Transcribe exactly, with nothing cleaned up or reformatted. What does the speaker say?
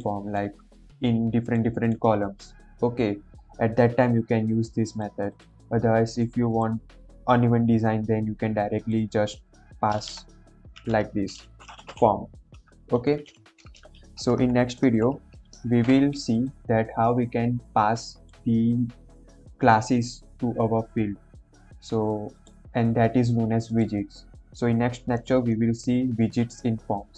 form, like in different different columns. Okay, at that time you can use this method. Otherwise, if you want uneven design, then you can directly just pass like this form. Okay, so in next video we will see that how we can pass the classes to our field, so and that is known as widgets. So in next lecture we will see widgets in forms.